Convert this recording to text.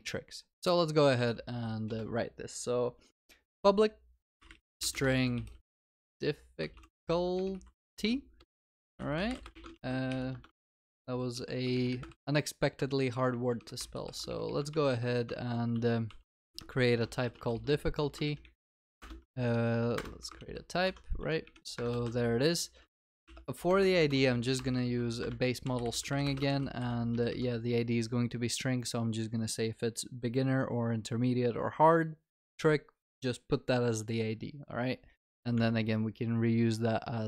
tricks. So let's go ahead and write this. So public string difficulty. All right. That was a unexpectedly hard word to spell. So let's go ahead and create a type called difficulty. Let's create a type, right? So there it is. For the ID, I'm just gonna use a base model string again, and yeah, the ID is going to be string, so I'm just gonna say if it's beginner or intermediate or hard trick, just put that as the ID, all right? And then again, we can reuse that